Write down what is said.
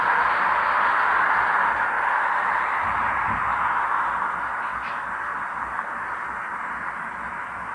(no speech)